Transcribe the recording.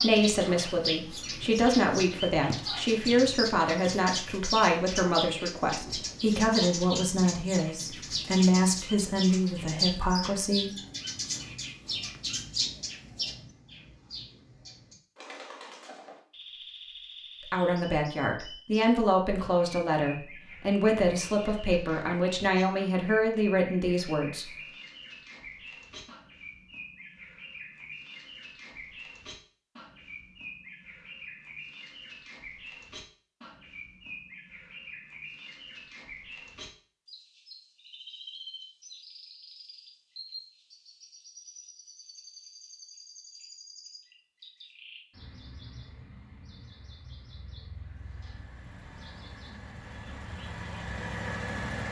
"Nay," said Miss Woodley, "she does not weep for that. She fears her father has not complied with her mother's request. He coveted what was not his, and masked his envy with a hypocrisy." Out on the backyard. The envelope enclosed a letter, and with it a slip of paper on which Naomi had hurriedly written these words: